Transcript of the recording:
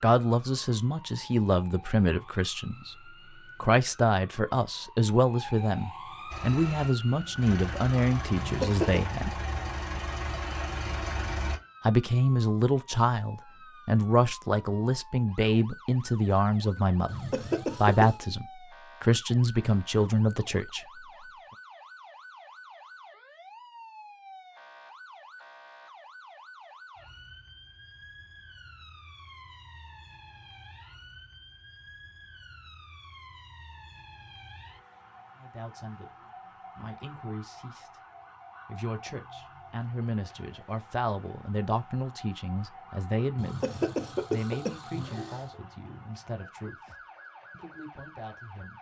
God loves us as much as He loved the primitive Christians. Christ died for us as well as for them, and we have as much need of unerring teachers as they had. I became as a little child and rushed like a lisping babe into the arms of my mother. By baptism, Christians become children of the Church. My doubts ended. My inquiries ceased. If your Church and her ministers are fallible in their doctrinal teachings, as they admit, they may be preaching falsehood to you instead of truth. Simply point out to him